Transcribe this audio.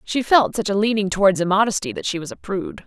She felt such a leaning towards immodesty that she was a prude.